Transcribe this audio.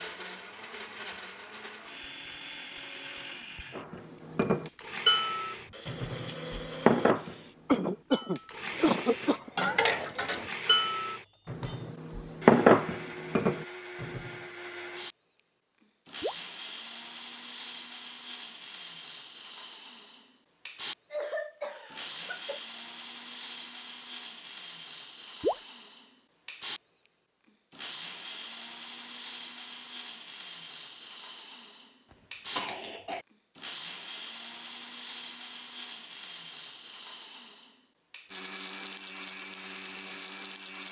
(no speech)